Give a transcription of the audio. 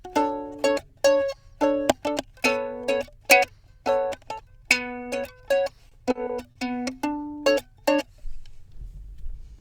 (no speech)